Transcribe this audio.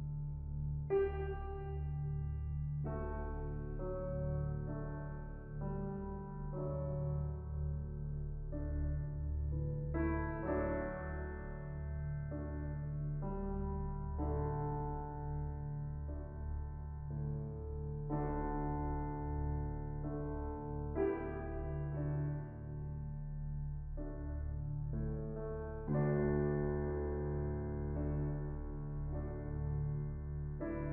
(no speech)